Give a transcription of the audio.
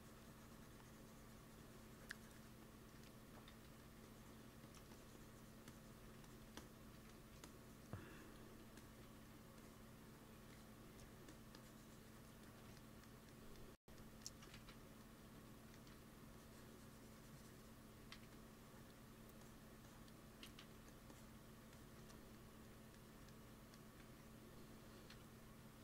(no speech)